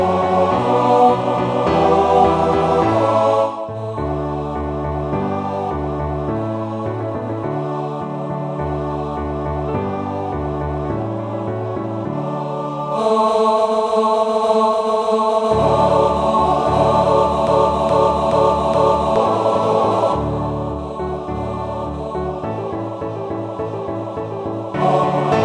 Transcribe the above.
(no speech)